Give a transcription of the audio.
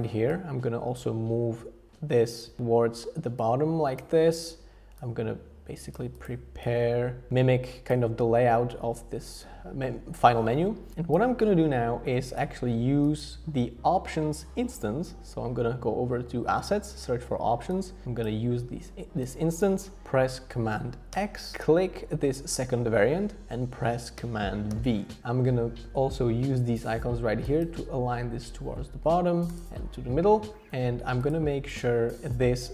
Here, I'm gonna also move this towards the bottom like this. I'm gonna basically mimic kind of the layout of this final menu. And what I'm gonna do now is actually use the options instance. So I'm gonna go over to assets, search for options. I'm gonna use this instance, press Command X, click this second variant and press Command V. I'm gonna also use these icons right here to align this towards the bottom and to the middle. And I'm gonna make sure this